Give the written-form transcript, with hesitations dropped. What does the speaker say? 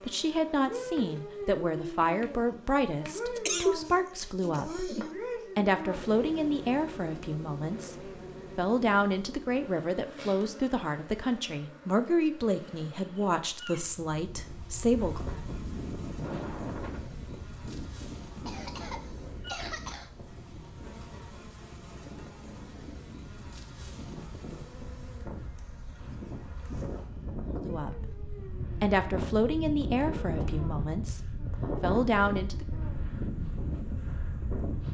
But she had not seen that where the fire burnt brightest 2 sparks flew up, and after floating in the air for a few moments, fell down into the great river that flows through the heart of the country. Marguerite Blakeney had watched the slight, sable flew up, and after floating in the air for a few moments, fell down into the